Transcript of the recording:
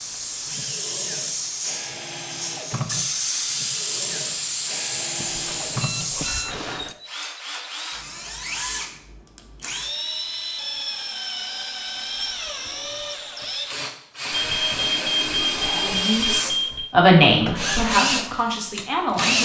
Use of a name. So how do you consciously analyze